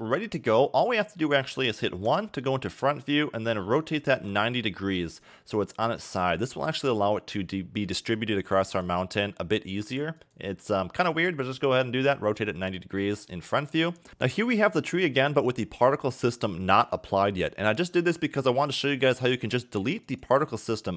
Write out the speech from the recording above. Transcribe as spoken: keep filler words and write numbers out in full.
We're ready to go. All we have to do actually is hit one to go into front view and then rotate that ninety degrees so it's on its side. This will actually allow it to be distributed across our mountain a bit easier. It's um, kind of weird, but just go ahead and do that. Rotate it ninety degrees in front view. Now here we have the tree again, but with the particle system not applied yet. And I just did this because I wanted to show you guys how you can just delete the particle system